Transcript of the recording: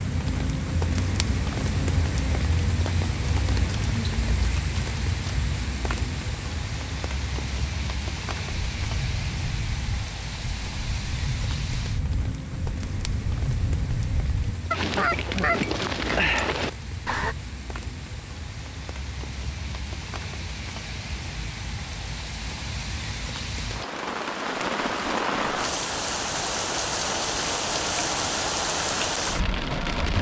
(no speech)